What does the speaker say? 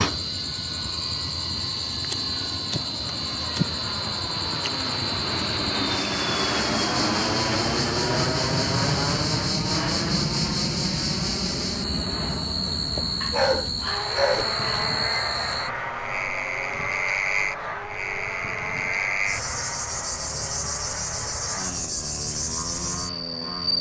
(no speech)